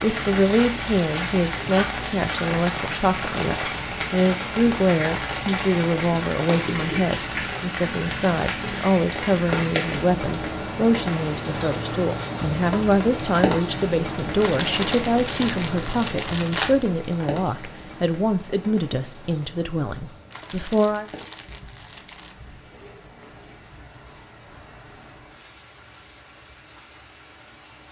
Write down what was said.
With the released hand he had snapped the catch of an electric pocket lamp, and in its blue glare he drew the revolver away from my head, and stepping aside, always covering me with his weapon, motioned me into the further store. And having by this time reached the basement door, she took out a key from her pocket and inserting it in the lock, at once admitted us into the dwelling.